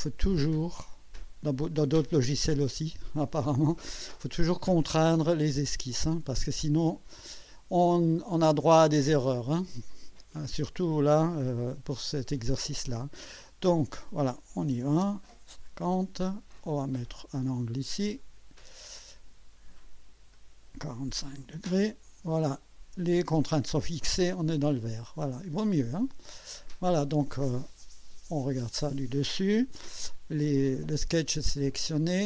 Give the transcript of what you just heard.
Il faut toujours, dans d'autres logiciels aussi apparemment, il faut toujours contraindre les esquisses, hein, parce que sinon on a droit à des erreurs, hein, surtout là pour cet exercice-là. Donc voilà, on y va, 50, on va mettre un angle ici, 45 degrés, voilà, les contraintes sont fixées, on est dans le vert, voilà, il vaut mieux, hein. Voilà, donc on regarde ça du dessus, le sketch est sélectionné.